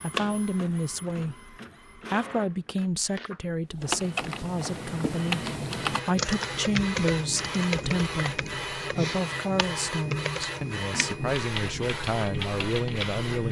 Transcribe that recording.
I found him in this way. After I became secretary to the safe deposit company, I took chambers in the temple above Carlstone's. In a surprisingly short time, our willing and unwilling